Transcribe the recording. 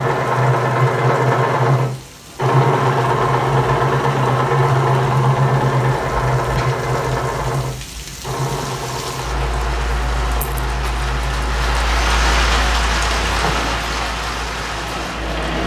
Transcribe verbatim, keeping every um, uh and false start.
(no speech)